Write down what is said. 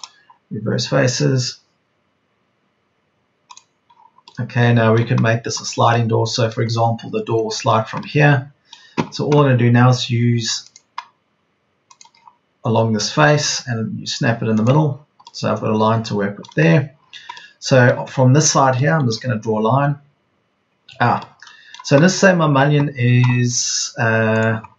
Reverse faces. Okay, now we could make this a sliding door. So for example, the door will slide from here. So all I'm going to do now is use along this face and you snap it in the middle. So I've got a line to work with there. So from this side here, I'm just going to draw a line. So let's say my mullion is